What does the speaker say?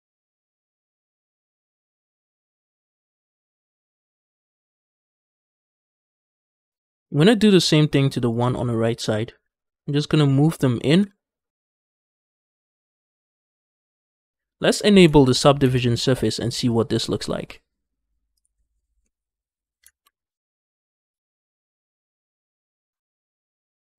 I'm going to do the same thing to the one on the right side. I'm just going to move them in. Let's enable the subdivision surface and see what this looks like.